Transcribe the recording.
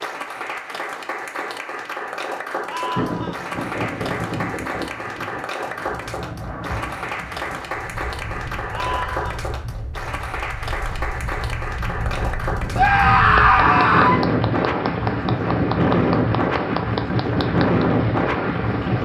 (no speech)